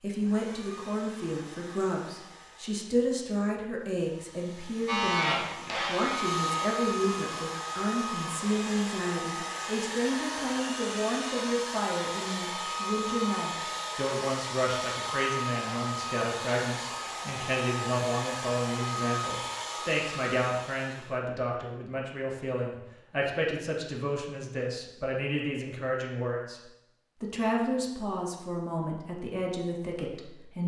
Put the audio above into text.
If he went to the cornfield for grubs, she stood astride her eggs and peered down, watching his every movement with unconcealed anxiety. A stranger claims the warmth of your fire in the winter night. Joe once rushed like a crazy man among the scattered fragments, and Kennedy was not long in following his example. "Thanks, my gallant friend," replied the doctor, with much real feeling. "I expected such devotion as this, but I needed these encouraging words." The travelers paused for a moment at the edge of the thicket,